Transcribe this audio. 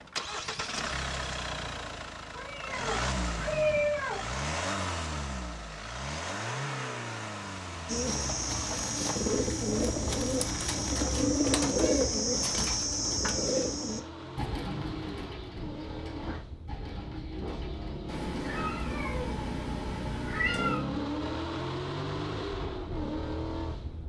(no speech)